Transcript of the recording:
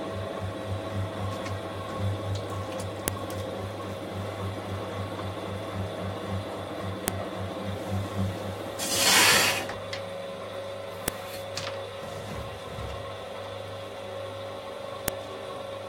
(no speech)